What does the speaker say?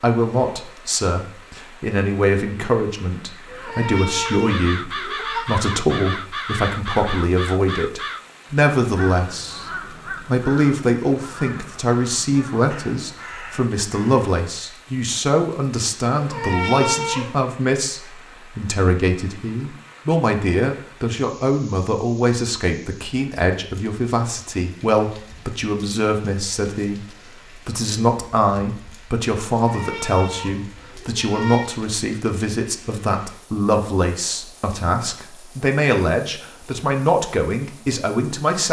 I will not, sir, in any way of encouragement, I do assure you, not at all, if I can properly avoid it. Nevertheless, I believe they all think that I receive letters from Mr. Lovelace. You so understand the licence you have, miss? Interrogated he. Well, my dear, does your own mother always escape the keen edge of your vivacity? Well, but you observe, miss, said he, that it is not I, but your father that tells you that you are not to receive the visits of that Lovelace. Not ask. They may allege that my not going is owing to myself.